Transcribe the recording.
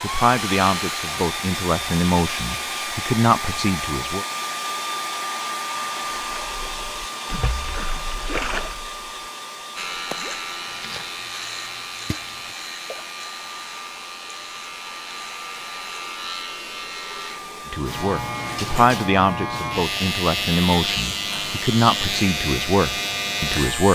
Deprived of the objects of both intellect and emotion, he could not proceed to his work. Deprived of the objects of both intellect and emotion, he could not proceed to his work.